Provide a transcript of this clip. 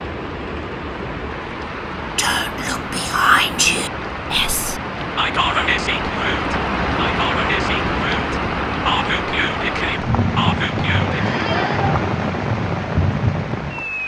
Don't look behind you. Yes. I got a missing route. I'll hook you,